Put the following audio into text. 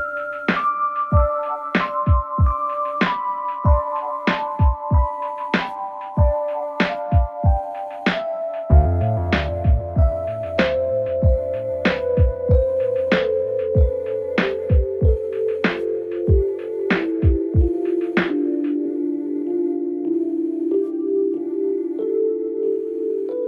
(no speech)